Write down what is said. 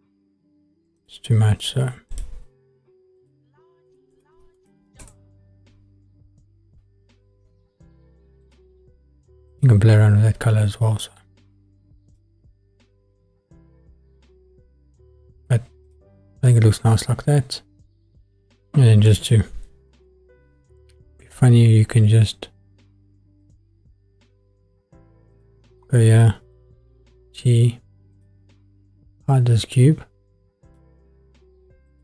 It's too much, so. You can play around with that color as well, so. But I think it looks nice like that. And then just to be funny, you can just go here, G, hide this cube.